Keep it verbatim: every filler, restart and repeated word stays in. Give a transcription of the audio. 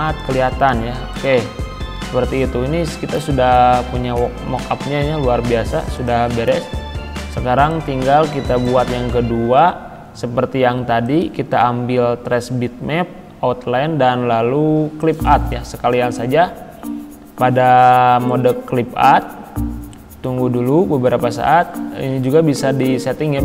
kelihatan ya. Oke, seperti itu. Ini kita sudah punya mockupnya, ini luar biasa, sudah beres. Sekarang tinggal kita buat yang kedua. Seperti yang tadi, kita ambil trace bitmap, outline, dan lalu clip art ya, sekalian saja pada mode clip art. Tunggu dulu beberapa saat. Ini juga bisa di setting ya,